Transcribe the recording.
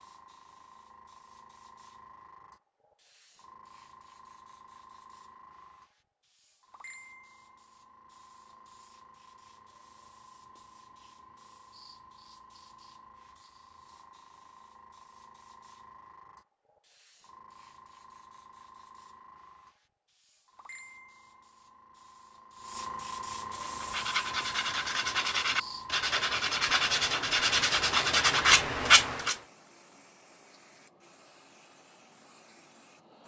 (no speech)